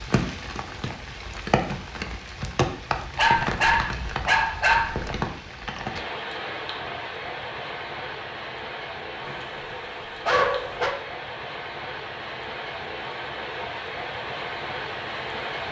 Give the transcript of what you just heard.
(no speech)